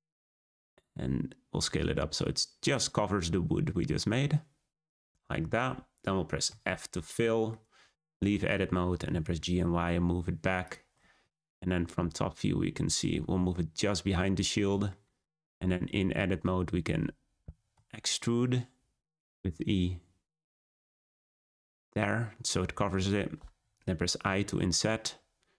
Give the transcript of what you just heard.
And we'll scale it up so it just covers the wood we just made, like that. Then we'll press F to fill, leave edit mode, and then press G and Y and move it back. And then from top view, we can see we'll move it just behind the shield. And then in edit mode, we can extrude with E there, so it covers it. Then press I to inset.